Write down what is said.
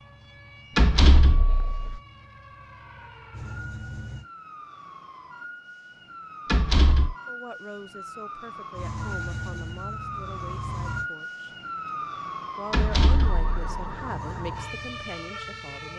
Rose is so perfectly at home upon the modest little wayside porch, while their unlikeness of habit makes the companionship all the more